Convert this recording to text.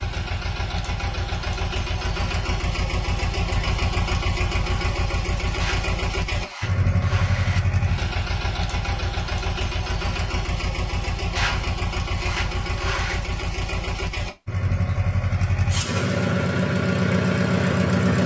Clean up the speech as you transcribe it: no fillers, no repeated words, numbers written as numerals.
(no speech)